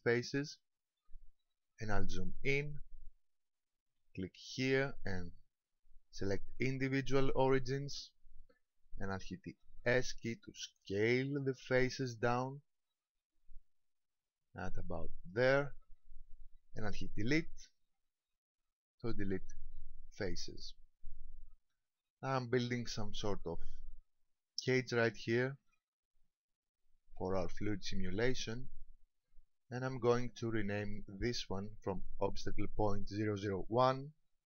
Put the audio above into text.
faces, and I'll zoom in, click here and select individual origins, and I'll hit the S key to scale the faces down at about there, and I'll hit delete to delete faces. I'm building some sort of cage right here for our fluid simulation, and I'm going to rename this one from obstacle point 001